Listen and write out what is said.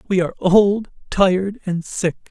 We are old, tired, and sick.